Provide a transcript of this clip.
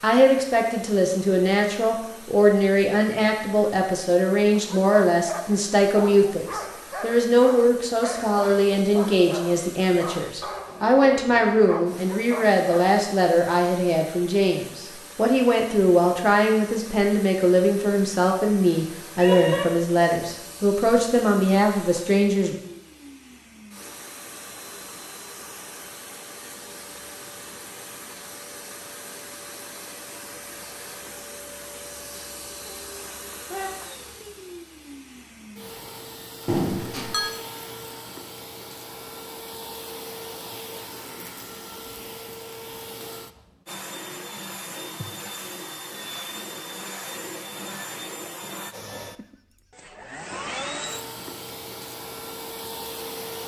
I had expected to listen to a natural, ordinary, unactable episode arranged more or less in steichomuthics. There is no work so scholarly and engaging as The Amateurs. I went to my room and reread the last letter I had had from James. What he went through while trying with his pen to make a living for himself and me, I learned from his letters. To approach them on behalf of a stranger's